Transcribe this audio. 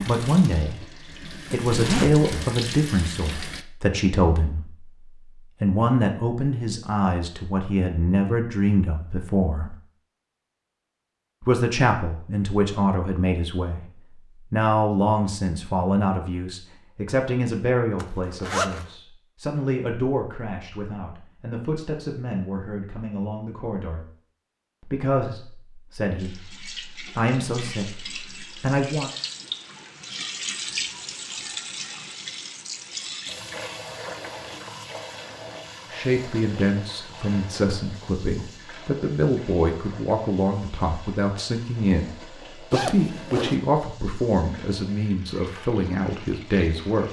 But one day, it was a tale of a different sort that she told him, and one that opened his eyes to what he had never dreamed of before. It was the chapel into which Otto had made his way, now long since fallen out of use, excepting as a burial place of widows. Suddenly a door crashed without, and the footsteps of men were heard coming along the corridor. "Because," said he, "I am so sick, and I want..." Shapely and dense from incessant clipping, that the mill boy could walk along the top without sinking in, a feat which he often performed as a means of filling out his day's work.